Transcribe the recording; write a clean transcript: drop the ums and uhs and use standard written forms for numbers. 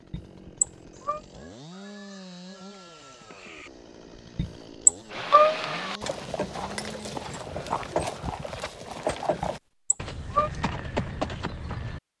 (no speech)